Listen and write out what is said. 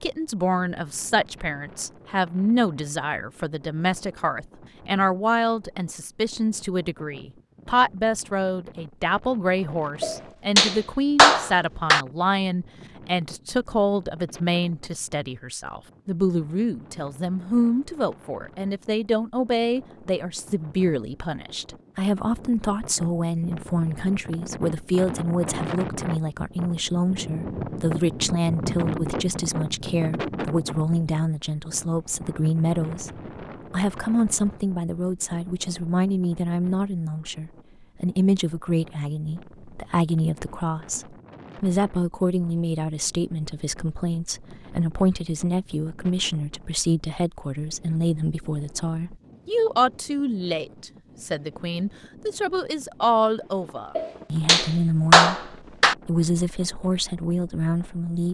Kittens born of such parents have no desire for the domestic hearth and are wild and suspicious to a degree. Pot Best rode a dapple gray horse, and the queen sat upon a lion and took hold of its mane to steady herself. The Boolaroo tells them whom to vote for, and if they don't obey, they are severely punished. I have often thought so when, in foreign countries, where the fields and woods have looked to me like our English Loamshire, the rich land tilled with just as much care, the woods rolling down the gentle slopes of the green meadows. I have come on something by the roadside which has reminded me that I am not in Loamshire, an image of a great agony, the agony of the cross. Mazeppa accordingly made out a statement of his complaints, and appointed his nephew a commissioner to proceed to headquarters and lay them before the Tsar. "You are too late," said the queen. "The trouble is all over." He had been in the morning. It was as if his horse had wheeled round from a leap